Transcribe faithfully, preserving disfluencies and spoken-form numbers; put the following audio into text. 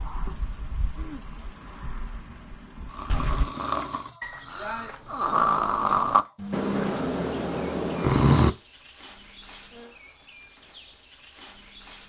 (no speech)